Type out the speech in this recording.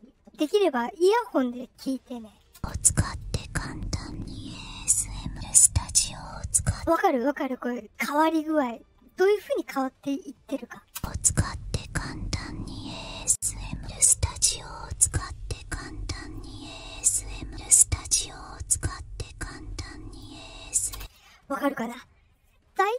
できればイヤホンで聞いてね。を使って簡単に ASMR スタジオを使って。わかるわかる、これ変わり具合。どういう風に変わっていってるか。を使って簡単に ASMR スタジオを使って簡単に ASMR スタジオを使って簡単に ASMR。わかるかな？大